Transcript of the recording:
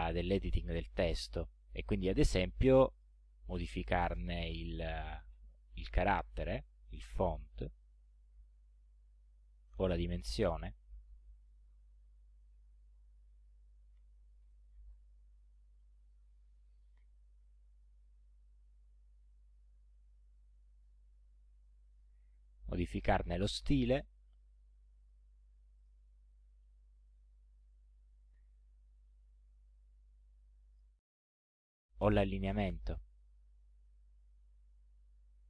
dell'editing del testo, e quindi ad esempio modificarne il carattere, il font o la dimensione. Modificarne lo stile, o l'allineamento.